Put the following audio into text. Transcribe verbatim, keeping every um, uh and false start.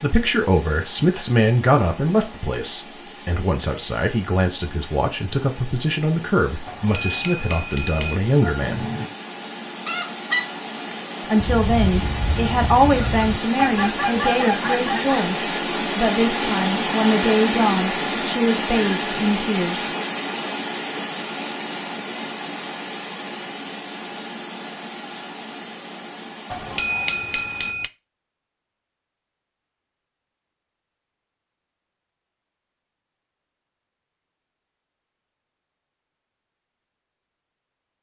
The picture over, Smith's man got up and left the place, and once outside he glanced at his watch and took up a position on the curb, much as Smith had often done when a younger man. Until then, it had always been to Mary a day of great joy, but this time, when the day dawned, she was bathed in tears.